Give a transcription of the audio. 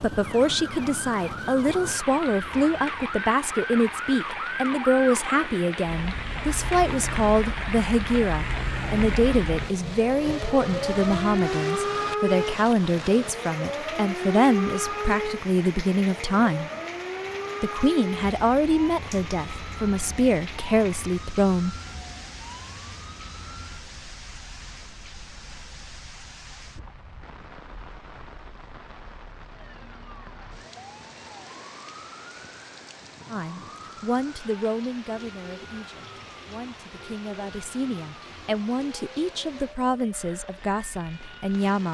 But before she could decide, a little swallow flew up with the basket in its beak, and the girl was happy again. This flight was called the Hegira, and the date of it is very important to the Mohammedans, for their calendar dates from it, and for them is practically the beginning of time. The queen had already met her death from a spear carelessly thrown. One to the Roman governor of Egypt, one to the king of Abyssinia, and one to each of the provinces of Ghassan and Yama.